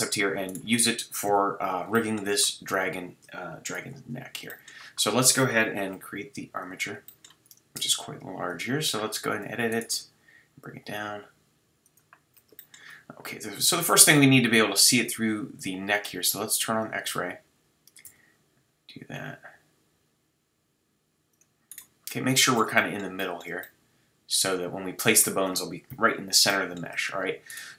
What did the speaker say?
here and use it for rigging this dragon's neck here. So let's go ahead and create the armature, which is quite large here. So let's go ahead and edit it, bring it down. Okay, so the first thing we need to be able to see it through the neck here. So let's turn on X-ray. Do that. Okay, make sure we're kind of in the middle here, so that when we place the bones, they'll be right in the center of the mesh. All right.